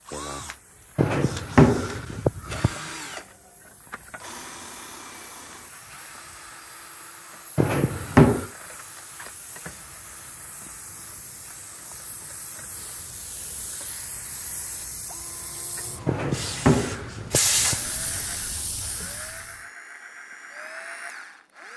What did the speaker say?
(no speech)